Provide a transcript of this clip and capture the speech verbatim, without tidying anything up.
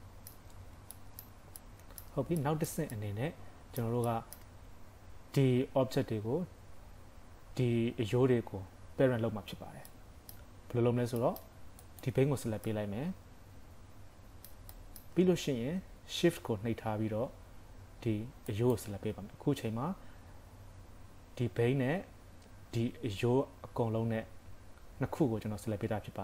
ဟုတ်ပြီနောက်တစ်ဆင့်အနေနဲ့ကျွန်တော်တို့ကဒီ object တွေကိုဒီအရိုးတွေကို parent လုပ်မှာဖြစ်ပါတယ်ဘယ်လိုလုပ်မလဲဆိုတော့ဒီဘိန်းကို select ပေးလိုက်မယ်ပြီးလို့ရှိရင် shift ကိုနှိပ်ထားပြီးတော့ဒီအရိုးကို select ပေးပါမယ်အခုချိန်မှာဒီဘိန်းနဲ့ဒီအရိုးအကုန်လုံးနဲ့နှစ်ခုကိုကျွန်တော် select ပေးတာဖြစ်ပါ